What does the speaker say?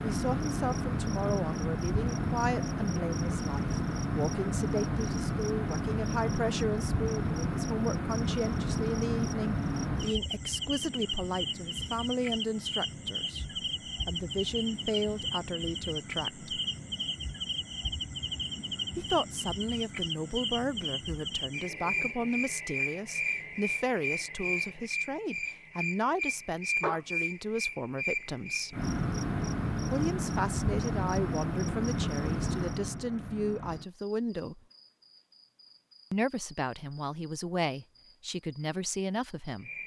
He saw himself from tomorrow onward leading a quiet and blameless life, walking sedately to school, working at high pressure in school, doing his homework conscientiously in the evening, being exquisitely polite to his family and instructors, and the vision failed utterly to attract. He thought suddenly of the noble burglar who had turned his back upon the mysterious, nefarious tools of his trade, and now dispensed margarine to his former victims. William's fascinated eye wandered from the cherries to the distant view out of the window. Nervous about him while he was away, she could never see enough of him.